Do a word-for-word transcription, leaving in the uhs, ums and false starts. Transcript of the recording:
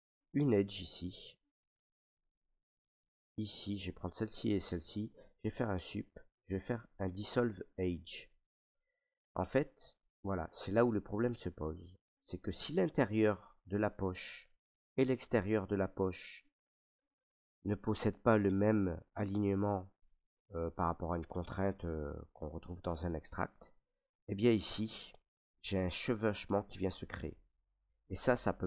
une edge ici. Ici, je vais prendre celle-ci et celle-ci. Je vais faire un sup. Je vais faire un dissolve edge. En fait, voilà, c'est là où le problème se pose. C'est que si l'intérieur de la poche et l'extérieur de la poche ne possèdent pas le même alignement euh, par rapport à une contrainte euh, qu'on retrouve dans un extract, eh bien ici, j'ai un chevauchement qui vient se créer. Et ça, ça peut